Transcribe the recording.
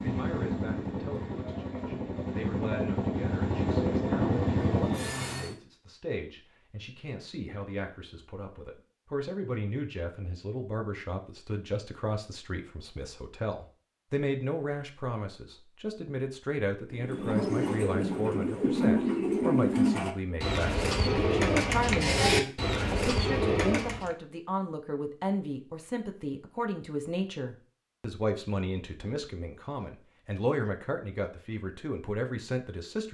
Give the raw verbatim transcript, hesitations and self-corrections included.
And Myra is back at the telephone exchange. They were glad enough to get her, and she says now it's the stage, and she can't see how the actresses put up with it. Of course, everybody knew Jeff and his little barber shop that stood just across the street from Smith's hotel. They made no rash promises, just admitted straight out that the enterprise might realize four hundred percent, or might conceivably make back. Charming, a picture to win the heart of the onlooker with envy or sympathy according to his nature. His wife's money into Temiskaming Common, and Lawyer McCartney got the fever too and put every cent that his sister